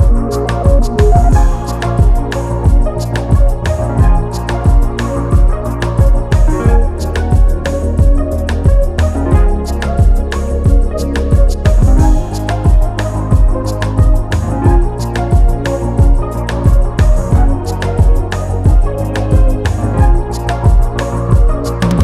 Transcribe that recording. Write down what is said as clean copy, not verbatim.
(no speech)